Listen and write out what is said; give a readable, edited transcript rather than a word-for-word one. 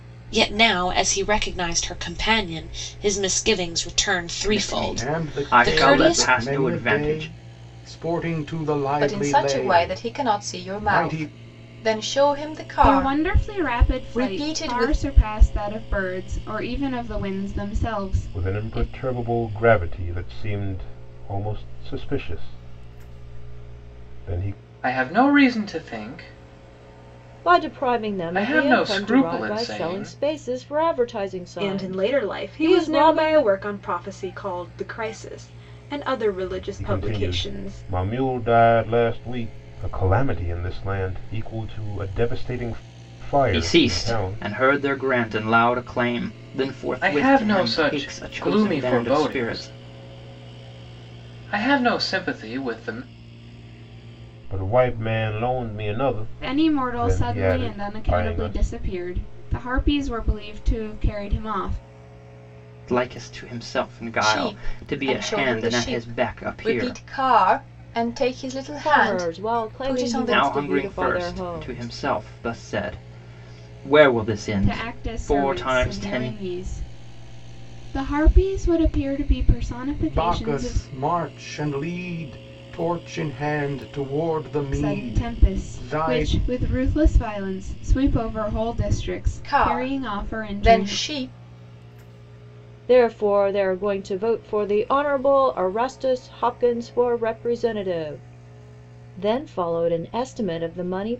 Yet now, as he recognized her companion, his misgivings returned threefold. I shall let pass no advantage. Sporting to the lively but in such a way that he cannot see your mouth. Then show him the car. Their wonderfully rapid flight far surpassed that of birds, or even of the winds themselves. With an imperturbable gravity that seemed almost suspicious. Then he... I have no reason to think... By depriving them of the income derived by selling spaces for advertising signs. And in later life, he was known by a work on prophecy called The Crisis, and other religious publications. My mule died last week. A calamity in this land equal to a devastating fire. He ceased, and heard their grant and loud acclaim. Then forthwith I have no such gloomy forebodings. I have no sympathy with them. But a white man loaned me another. Any mortal suddenly and unaccountably disappeared. The harpies were believed to have carried him off. Likest to himself in guile, to be at hand and at his back appear. Repeat car. And take his little hand, put it on the now hungering first to himself, thus said, where will this end? 4 times 10. The harpies would appear to be personifications Bacchus, of march and lead, torch in hand toward the mead. Tempests, which, with ruthless violence, sweep over whole districts, carrying off or injuring. Then sheep. Therefore, they are going to vote for the Honorable Erastus Hopkins for representative. Then followed an estimate of the money